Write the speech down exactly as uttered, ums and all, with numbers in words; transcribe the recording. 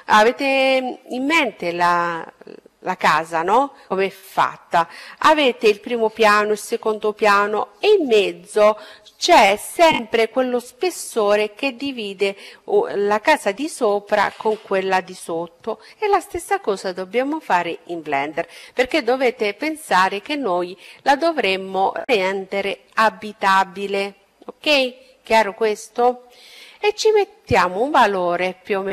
Avete in mente la, la casa, no? Come è fatta? Avete il primo piano, il secondo piano e in mezzo c'è sempre quello spessore che divide la casa di sopra con quella di sotto, e la stessa cosa dobbiamo fare in Blender, perché dovete pensare che noi la dovremmo rendere abitabile, ok? Chiaro questo? E ci mettiamo un valore più o meno